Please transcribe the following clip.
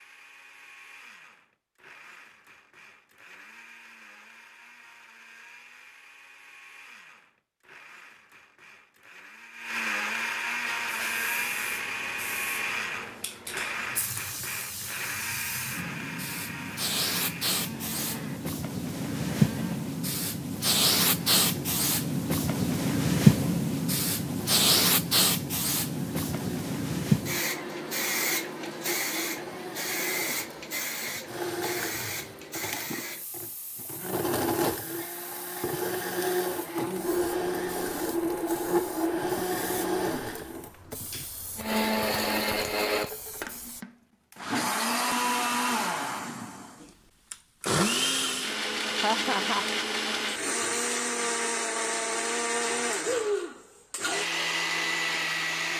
(no speech)